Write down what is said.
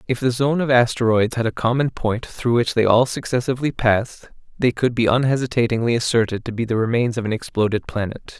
If the zone of asteroids had a common point through which they all successively passed, they could be unhesitatingly asserted to be the remains of an exploded planet.